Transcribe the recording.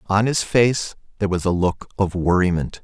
On his face, there was a look of worriment.